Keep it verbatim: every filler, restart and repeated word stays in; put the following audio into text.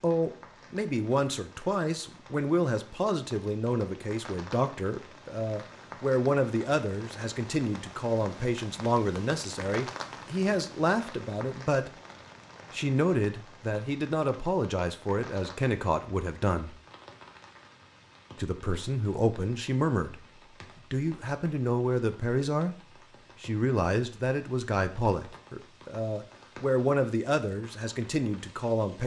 Oh, maybe once or twice, when Will has positively known of a case where doctor, uh, where one of the others has continued to call on patients longer than necessary. He has laughed about it, but... She noted that he did not apologize for it as Kennicott would have done. To the person who opened, she murmured, "Do you happen to know where the Perrys are?" She realized that it was Guy Pollock, uh, where one of the others has continued to call on